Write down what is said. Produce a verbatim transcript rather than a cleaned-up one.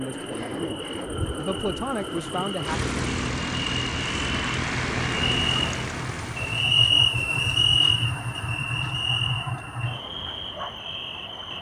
The Platonic was found to have...